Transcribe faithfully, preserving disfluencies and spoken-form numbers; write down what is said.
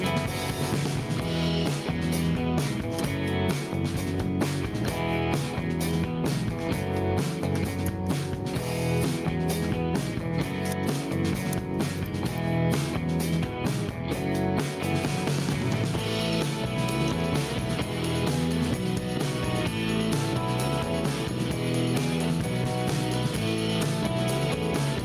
(no speech)